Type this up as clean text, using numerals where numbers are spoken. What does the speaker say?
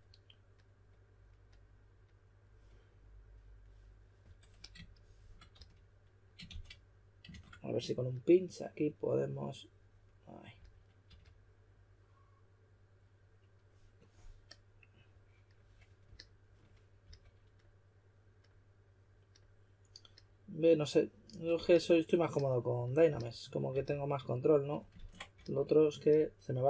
A ver si con un pinch aquí podemos... Ahí. No sé, yo que estoy más cómodo con Dynamesh, como que tengo más control, ¿no? Lo otro es que se me va